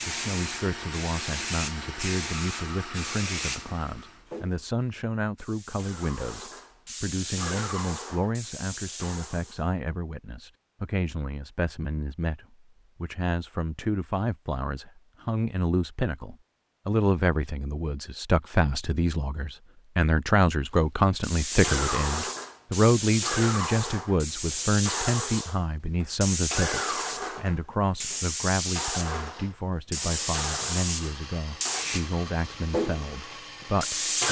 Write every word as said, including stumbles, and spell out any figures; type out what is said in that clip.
The snowy skirts of the Wasatch Mountains appeared beneath the lifting fringes of the clouds, and the sun shone out through colored windows, producing one of the most glorious after-storm effects I ever witnessed. Occasionally, a specimen is met, which has from two to five flowers hung in a loose pinnacle. A little of everything in the woods is stuck fast to these loggers, and their trousers grow constantly thicker with age. The road leads through majestic woods with ferns ten feet high beneath some of the thickets, and across the gravelly plain deforested by fire many years ago. These old axemen felled, but